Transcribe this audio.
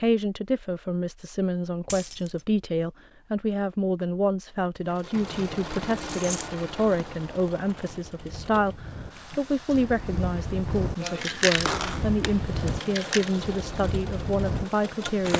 occasion to differ from Mr. Symonds on questions of detail, and we have more than once felt it our duty to protest against the rhetoric and over-emphasis of his style, but we fully recognise the importance of his work and the impetus he has given to the study of one of the vital periods